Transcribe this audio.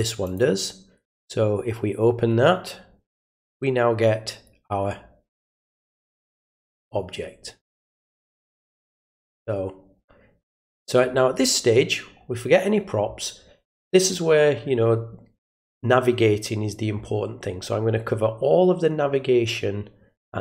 this one does. So if we open that, we now get our object. So now at this stage, we forget any props. This is where, you know, navigating is the important thing. So I'm going to cover all of the navigation